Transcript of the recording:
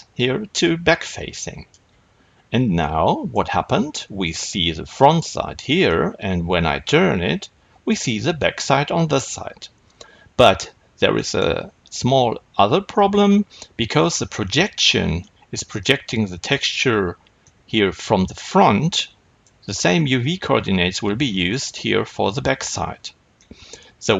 here to back facing. And now what happened? We see the front side here, and when I turn it, we see the back side on this side. But there is a small other problem, because the projection is projecting the texture here from the front. The same UV coordinates will be used here for the back side. So